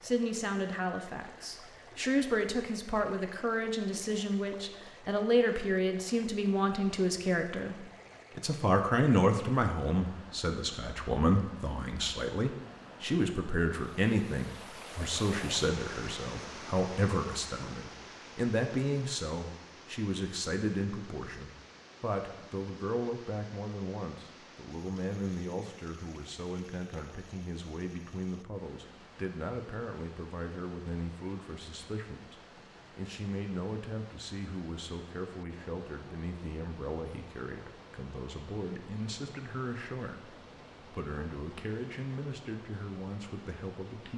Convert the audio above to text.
Sidney sounded Halifax. Shrewsbury took his part with a courage and decision which, at a later period, seemed to be wanting to his character. "It's a far cry north to my home," said the Scotch woman, thawing slightly. She was prepared for anything, or so she said to herself, however astounding. And that being so, she was excited in proportion. But, though the girl looked back more than once, the little man in the ulster who was so intent on picking his way between the puddles did not apparently provide her with any food for suspicions, and she made no attempt to see who was so carefully sheltered beneath the umbrella he carried, till those aboard insisted her ashore, put her into a carriage, and ministered to her wants with the help of a